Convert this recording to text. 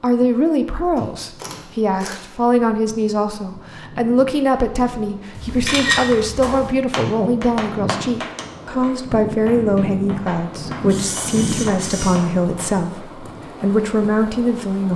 "Are they really pearls?" he asked, falling on his knees also, and looking up at Tephany, he perceived others still more beautiful rolling down the girl's cheek, caused by very low-hanging clouds, which seemed to rest upon the hill itself, and which were mounting and filling the